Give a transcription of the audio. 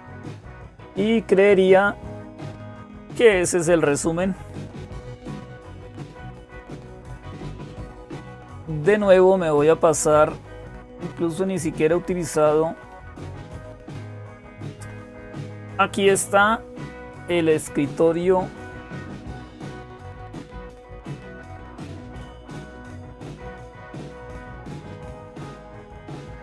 Y creería que ese es el resumen. De nuevo me voy a pasar, incluso ni siquiera he utilizado. Aquí está el escritorio.